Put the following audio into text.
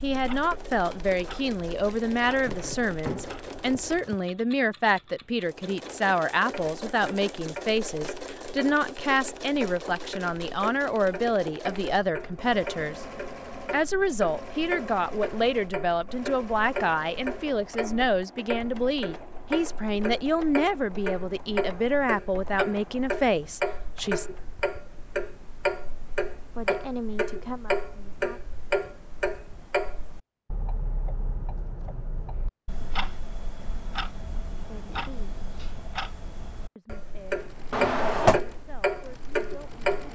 He had not felt very keenly over the matter of the sermons, and certainly the mere fact that Peter could eat sour apples without making faces did not cast any reflection on the honor or ability of the other competitors. As a result, Peter got what later developed into a black eye, and Felix's nose began to bleed. "He's praying that you'll never be able to eat a bitter apple without making a face," she said. For the enemy to come up from the south.